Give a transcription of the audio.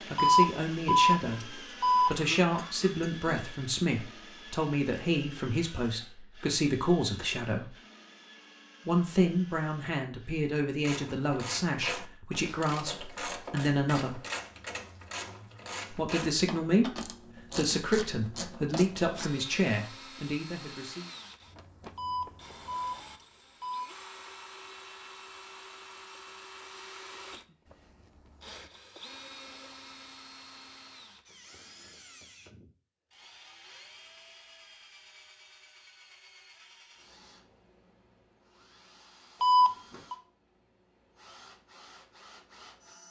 I could see only its shadow, but a sharp, sibilant breath from Smith told me that he, from his post, could see the cause of the shadow. One thin, brown hand appeared over the edge of the lowered sash, which it grasped, and then another. What did the signal mean? That Sir Crichton had leaped up from his chair and either had received...